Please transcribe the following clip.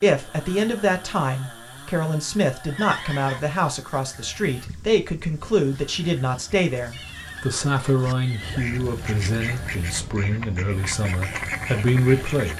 If, at the end of that time, Carolyn Smith did not come out of the house across the street, they could conclude that she did not stay there. The sapphirine hue of the zenith in spring and early summer had been replaced